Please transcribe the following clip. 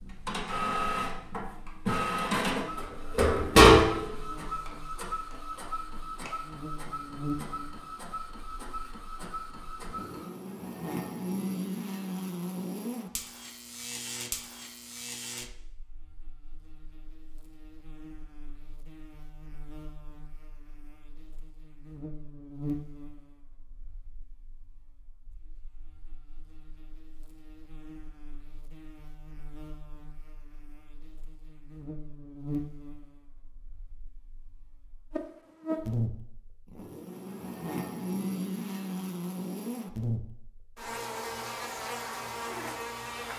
(no speech)